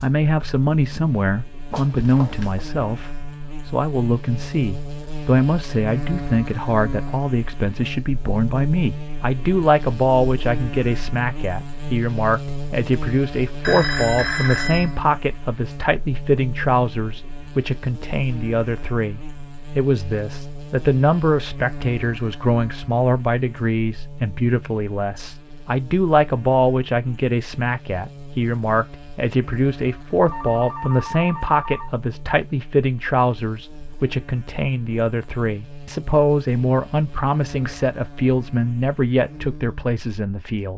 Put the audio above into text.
I may have some money somewhere, unbeknown to myself, so I will look and see, though I must say I do think it hard that all the expenses should be borne by me." "I do like a ball which I can get a smack at," he remarked, as he produced a fourth ball from the same pocket of his tightly fitting trousers which had contained the other three. It was this, that the number of spectators was growing smaller by degrees and beautifully less. "I do like a ball which I can get a smack at," he remarked, as he produced a fourth ball from the same pocket of his tightly fitting trousers which had contained the other three. I suppose a more unpromising set of fieldsmen never yet took their places in the field.